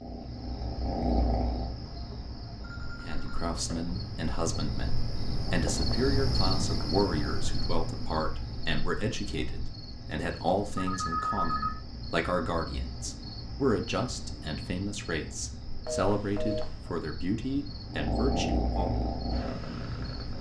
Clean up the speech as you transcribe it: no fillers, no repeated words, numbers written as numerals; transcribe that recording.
Craftsmen and husbandmen, and a superior class of warriors who dwelt apart and were educated and had all things in common, like our guardians, were a just and famous race, celebrated for their beauty and virtue all.